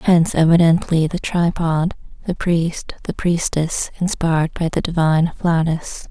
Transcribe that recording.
Hence, evidently, the tripod, the priest, the priestess, inspired by the divine Phladis.